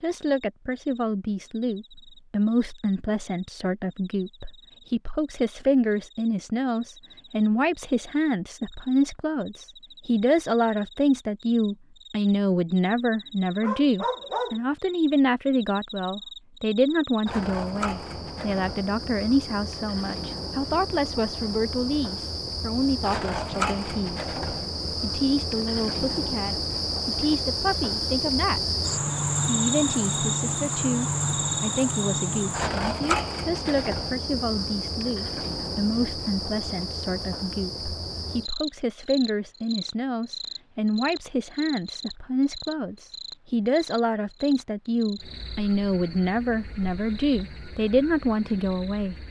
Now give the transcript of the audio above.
Just look at Percival B's loop, the most unpleasant sort of goop. He pokes his fingers in his nose and wipes his hands upon his clothes. He does a lot of things that you, I know, would never do. And often even after they got well, they did not want to go away. They liked the doctor in his house so much. How thoughtless was Roberto Liz, her only thoughtless children teased. He teased the little pussycat. He teased the puppy, think of that. He even teased his sister too. I think he was a goof, don't you? Just look at Percival B's loop, the most unpleasant sort of goop. He pokes his fingers in his nose and wipes his hands upon his clothes. He does a lot of things that you, I know, would never do. They did not want to go away.